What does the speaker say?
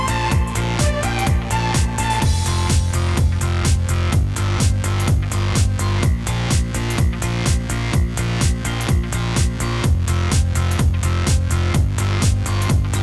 (no speech)